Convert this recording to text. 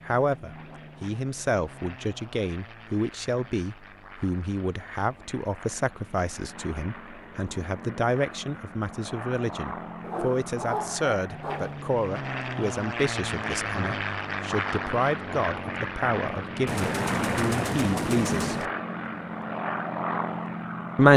However, he himself would judge again who it shall be whom he would have to offer sacrifices to him, and to have the direction of matters of religion. For it is absurd that Korah, who is ambitious of this honor, should deprive God of the power of giving it to whom he pleases.